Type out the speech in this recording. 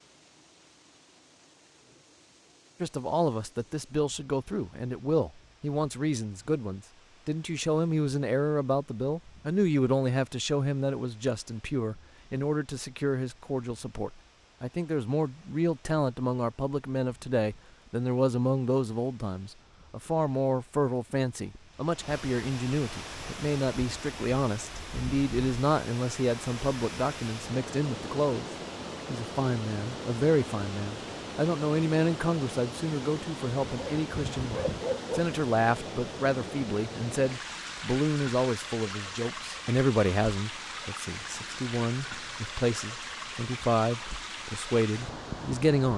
of all of us that this bill should go through, and it will. He wants reasons, good ones. Didn't you show him he was in error about the bill? I knew you would only have to show him that it was just and pure in order to secure his cordial support. I think there's more real talent among our public men of today than there was among those of old times. A far more fertile fancy, a much happier ingenuity. It may not be strictly honest. Indeed, it is not unless he had some public documents mixed in with the clothes. He's a fine man, a very fine man. I don't know any man in Congress I'd sooner go to for help in any Christian way. The senator laughed, but rather feebly, and said, Balloon is always full of his jokes, and everybody has them. Let's see, 61, with places, 25, persuaded. He's getting on.